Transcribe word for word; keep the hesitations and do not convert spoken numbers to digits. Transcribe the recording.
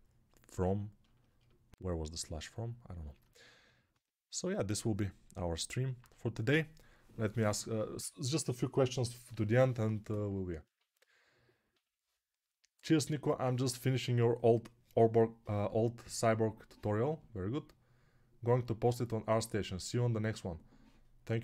from, where was the slash from? I don't know. So yeah, this will be our stream for today. Let me ask uh, just a few questions to the end and uh, we'll be here. Cheers, Nico. I'm just finishing your old Orborg, uh, old Cyborg tutorial. Very good. Going to post it on ArtStation. See you on the next one.